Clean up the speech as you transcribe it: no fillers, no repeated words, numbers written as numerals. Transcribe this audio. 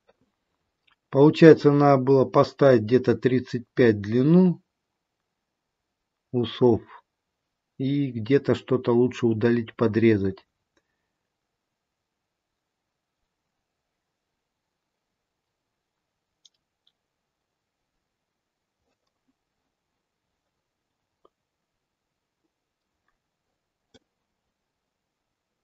Получается, надо было поставить где-то 35 длину усов и где-то что-то лучше удалить, подрезать.